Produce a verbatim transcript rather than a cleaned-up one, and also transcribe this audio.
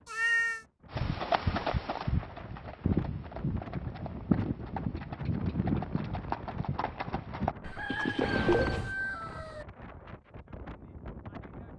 (no speech)